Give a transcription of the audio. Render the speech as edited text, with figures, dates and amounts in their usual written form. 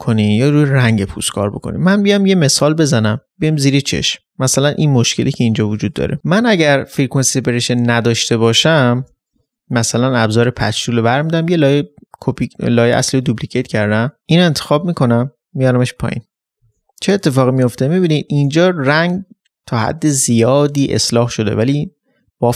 کنی یا روی رنگ پوست کار بکنی. من بیام یه مثال بزنم، بیام زیر چشم. مثلا این مشکلی که اینجا وجود داره، من اگر فرکانسی سپریشن نداشته باشم، مثلا ابزار پچ تول برمی‌دارم، یه لایه اصلی رو دوپلیکیت کردم، این انتخاب میکنم، میارمش پایین. چه اتفاقی میفته؟ میبینید اینجا رنگ تا حد زیادی اصلاح شده، ولی با